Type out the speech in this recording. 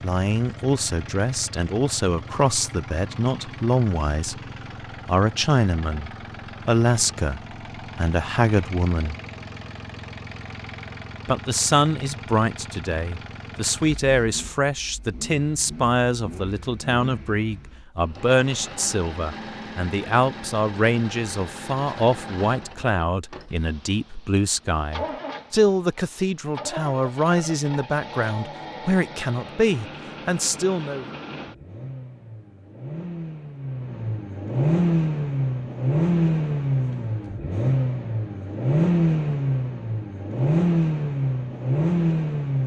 Lying, also dressed and also across the bed, not longwise, are a Chinaman, a Lascar, and a haggard woman. But the sun is bright today, the sweet air is fresh, the tin spires of the little town of Brieg are burnished silver, and the Alps are ranges of far-off white cloud in a deep blue sky. Still the cathedral tower rises in the background, where it cannot be, and still no...